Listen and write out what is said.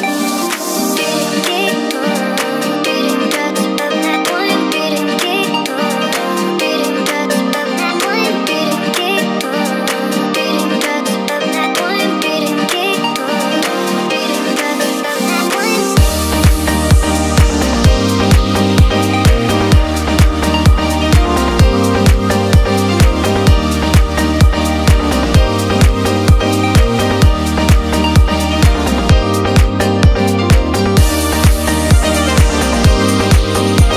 (no speech)